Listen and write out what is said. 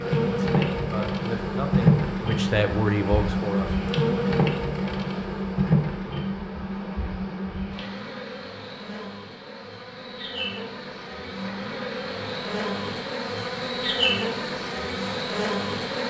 but with nothing which that word evokes for us.